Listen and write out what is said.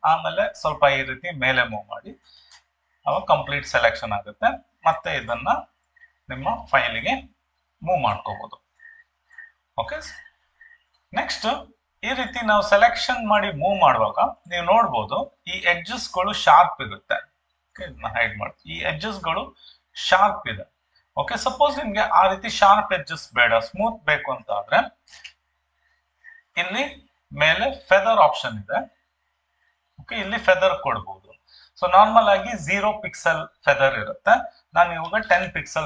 ಆಮೇಲೆ ಸ್ವಲ್ಪ ಈ ರೀತಿ ಮೇಲೆ ಮೂವ್ ಮಾಡಿ ಅವಾಗ ಕಂಪ್ಲೀಟ್ ಸೆಲೆಕ್ಷನ್ ಆಗುತ್ತೆ. ಮತ್ತೆ ಇದನ್ನ ನಿಮ್ಮ ಫೈಲಿಗೆ ಮೂವ್ ಮಾಡ್ಕೋಬಹುದು. ಓಕೆ, ನೆಕ್ಸ್ಟ್ ಈ ರೀತಿ ನಾವು ಸೆಲೆಕ್ಷನ್ ಮಾಡಿ ಮೂವ್ ಮಾಡುವಾಗ ನೀವು ನೋಡ್ಬೋದು ಈ ಎಡ್ಜಸ್ಗಳು ಶಾರ್ಪ್ ಇರುತ್ತೆ. ಹೈಡ್ ಮಾಡಿ, ಈ ಎಡ್ಜಸ್ಗಳು ಶಾರ್ಪ್ ಇದೆ. ಓಕೆ, ಸಪೋಸ್ ನಿಮ್ಗೆ ಆ ರೀತಿ ಶಾರ್ಪ್ ಎಡ್ಜಸ್ ಬೇಡ, ಸ್ಮೂತ್ ಬೇಕು ಅಂತ ಆದ್ರೆ ಇಲ್ಲಿ ಮೇಲೆ ಫೆದರ್ ಆಪ್ಷನ್ ಇದೆ. ಓಕೆ, ಇಲ್ಲಿ ಫೆದರ್ ಕೊಡ್ಬೋದು. ಸೊ ನಾರ್ಮಲ್ ಆಗಿ 0 ಪಿಕ್ಸೆಲ್ ಫೆದರ್ ಇರುತ್ತೆ. ನಾನು ಇವಾಗ 10 ಪಿಕ್ಸೆಲ್